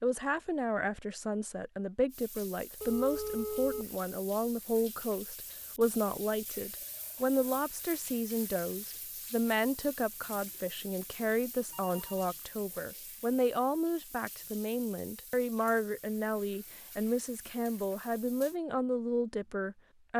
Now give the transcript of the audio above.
It was half an hour after sunset, and the Big Dipper light, the most important one along the whole coast, was not lighted. When the lobster season dozed, the men took up cod fishing and carried this on till October. When they all moved back to the mainland, Mary, Margaret, and Nellie, and Mrs. Campbell had been living on the Little Dipper